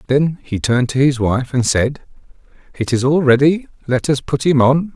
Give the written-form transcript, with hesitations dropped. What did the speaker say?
Then he turned to his wife and said, "It is all ready, let us put him on."